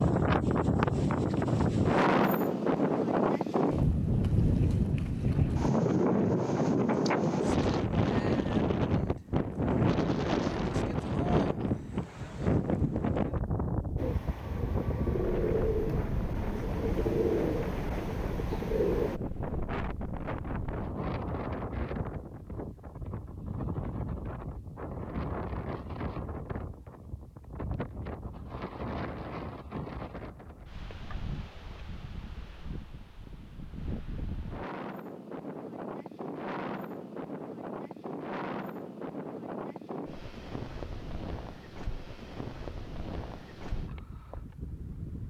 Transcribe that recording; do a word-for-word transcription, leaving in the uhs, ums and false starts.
(no speech)